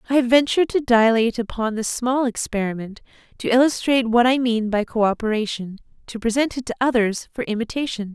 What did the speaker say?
I venture to dilate upon this small experiment to illustrate what I mean by cooperation, to present it to others for imitation.